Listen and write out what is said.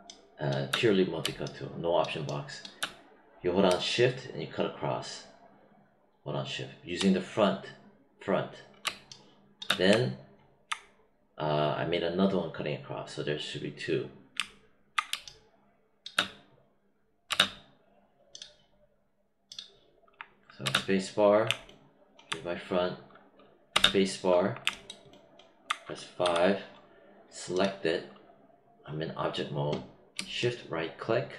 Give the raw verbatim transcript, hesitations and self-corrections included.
uh, pure loop multi-cut tool, no option box. You hold on shift and you cut across. Hold on shift using the front front. Then uh, I made another one cutting across, so there should be two. So spacebar, here's my front, spacebar, press five, select it. I'm in object mode. Shift right click,